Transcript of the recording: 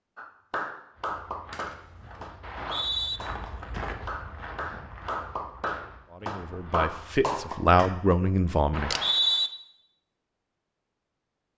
Boiling over by fits of loud groaning and vomiting.